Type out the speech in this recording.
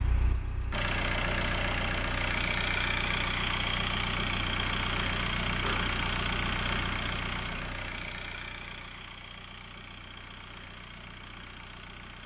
(no speech)